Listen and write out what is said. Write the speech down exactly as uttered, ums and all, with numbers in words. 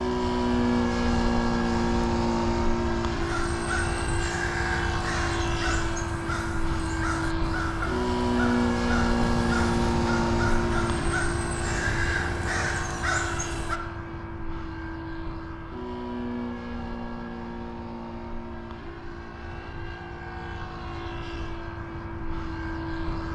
(no speech)